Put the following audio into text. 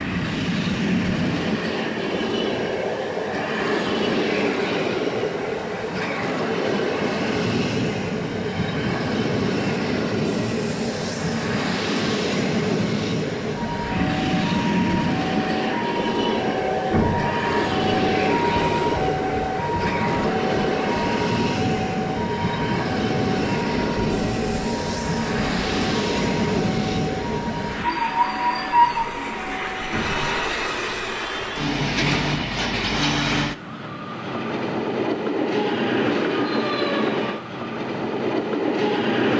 (no speech)